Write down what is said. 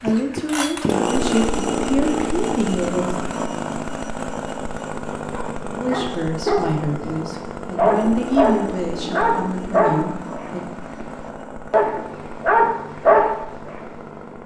I will tune into your creepy little whispers, my herpes, and when the evil place shall come upon you,